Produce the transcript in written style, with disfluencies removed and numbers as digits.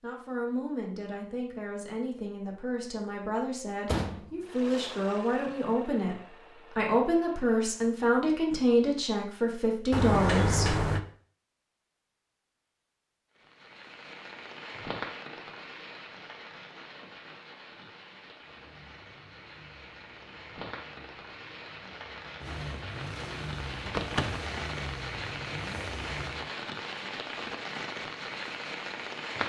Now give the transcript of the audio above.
Not for a moment did I think there was anything in the purse till my brother said, "You foolish girl, why don't you open it?" I opened the purse and found it contained a check for $50.